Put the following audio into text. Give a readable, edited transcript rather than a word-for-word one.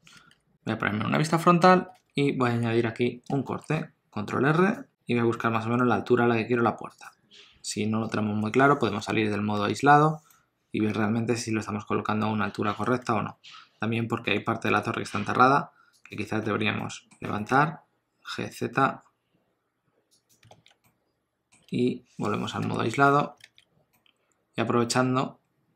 Voy a ponerme una vista frontal y voy a añadir aquí un corte, control R, y voy a buscar más o menos la altura a la que quiero la puerta. Si no lo tenemos muy claro, podemos salir del modo aislado y ver realmente si lo estamos colocando a una altura correcta o no. También porque hay parte de la torre que está enterrada, que quizás deberíamos levantar, GZ, y volvemos al modo aislado. Y aprovechando,